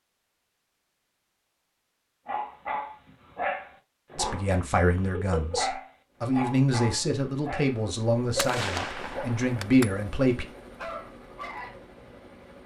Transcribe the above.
Began firing their guns. Of evenings they sit at little tables along the sidewalk and drink beer and play